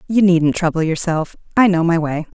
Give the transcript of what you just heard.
You needn't trouble yourself. I know my way.